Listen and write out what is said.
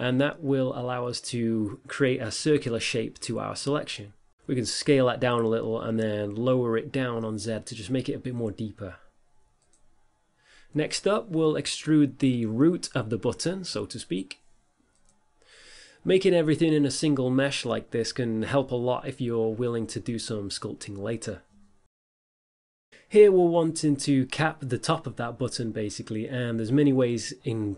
and that will allow us to create a circular shape to our selection. We can scale that down a little and then lower it down on Z to just make it a bit more deeper. Next up, we'll extrude the root of the button, so to speak. Making everything in a single mesh like this can help a lot if you're willing to do some sculpting later. Here we're wanting to cap the top of that button basically, and there's many ways in